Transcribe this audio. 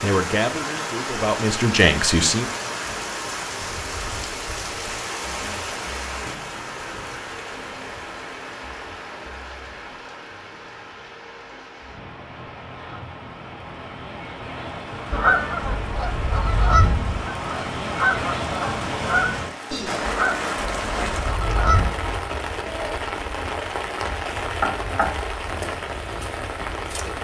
They were gathered in a group about Mr. Jenks, you see.